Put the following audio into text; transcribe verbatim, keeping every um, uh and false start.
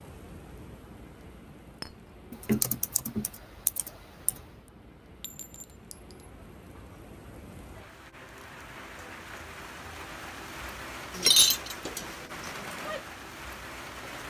(no speech)